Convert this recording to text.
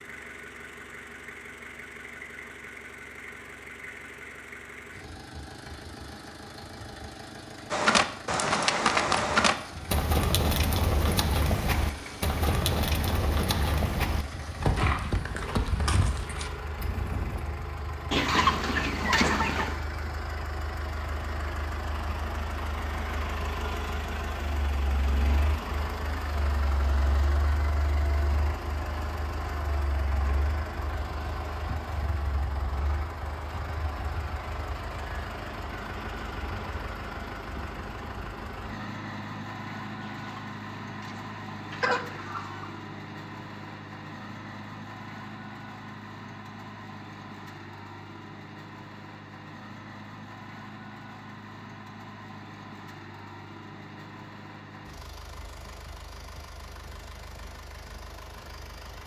(no speech)